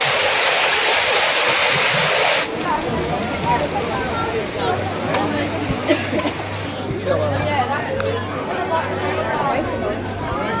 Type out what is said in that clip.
Ja, dat is bicycle.